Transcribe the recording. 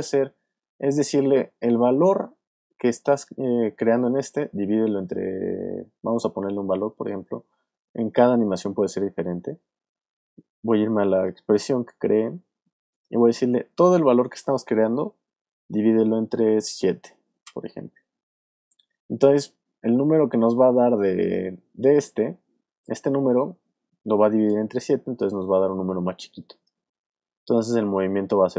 hacer es decirle el valor que estás creando en divídelo entre, vamos a ponerle un valor, por ejemplo, en cada animación puede ser diferente. Voy a irme a la expresión que creé y voy a decirle todo el valor que estamos creando, divídelo entre 7, por ejemplo. Entonces, el número que nos va a dar de este número lo va a dividir entre 7, entonces nos va a dar un número más chiquito. Entonces el movimiento va a ser